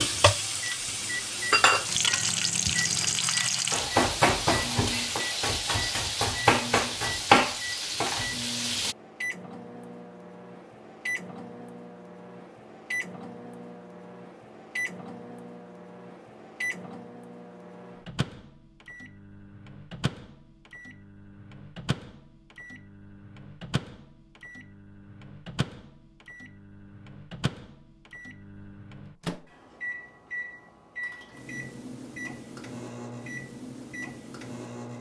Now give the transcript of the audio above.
(no speech)